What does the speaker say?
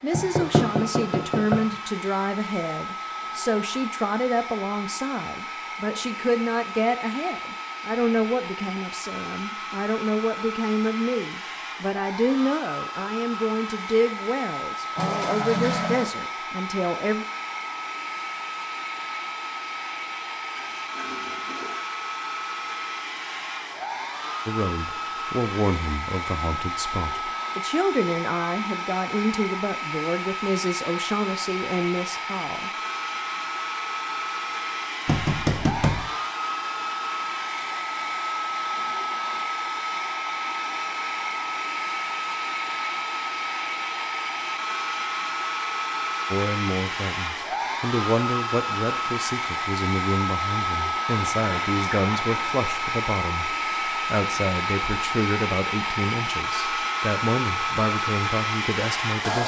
Mrs. O'Shaughnessy determined to drive ahead, so she trotted up alongside, but she could not get ahead. I don't know what became of Sam. I don't know what became of me, but I do know I am going to dig wells all over this desert until the road or warn him of the haunted spot. The children and I had got into the buckboard with Mrs. O'Shaughnessy and Miss Hall. More and more frightened, and to wonder what dreadful secret was in the room behind him. Inside, these guns were flush with the bottom. Outside, they protruded about 18 inches. That moment, Barbicane thought he could estimate the distance.